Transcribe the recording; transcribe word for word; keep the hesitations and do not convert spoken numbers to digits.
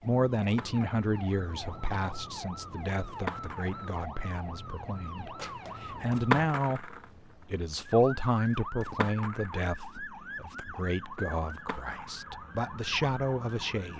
More than eighteen hundred years have passed since the death of the great god Pan was proclaimed, and now it is full time to proclaim the death of the great god Christ. But the shadow of a shade